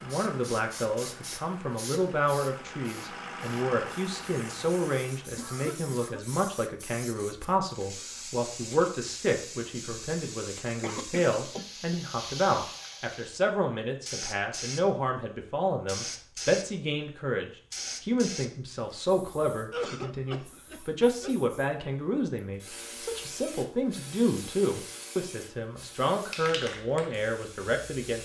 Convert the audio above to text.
One of the blackfellows had come from a little bower of trees and wore a few skins so arranged as to make him look as much like a kangaroo as possible, whilst he worked a stick which he pretended was a kangaroo's tail, and he hopped about. After several minutes had passed and no harm had befallen them, Betsy gained courage. Humans think themselves so clever, she continued, but just see what bad kangaroos they make. Such a simple thing to do, too. Twisted him, a strong current of warm air was directed against